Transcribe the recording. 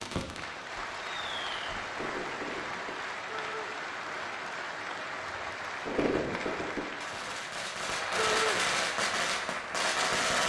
(no speech)